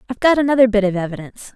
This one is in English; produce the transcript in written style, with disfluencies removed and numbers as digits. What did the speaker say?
I've got another bit of evidence.